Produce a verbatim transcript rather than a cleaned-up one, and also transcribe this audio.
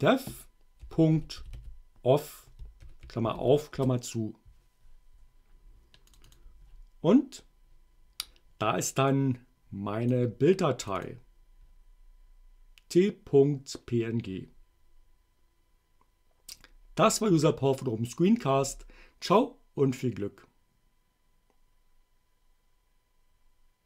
def.off, Klammer auf, Klammer zu. Und da ist dann meine Bilddatei t.png. Das war User Power Forum Screencast. Ciao und viel Glück.